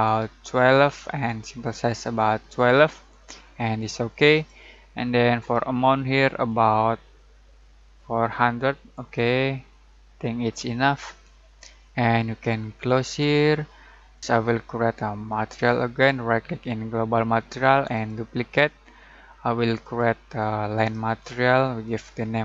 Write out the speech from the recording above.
about 12 and simple size about 12, and it's okay. And then for amount here about 400. Okay, I think it's enough, and you can close here. So I will create a material again. Right click in global material and duplicate. I will create a line material. We give the name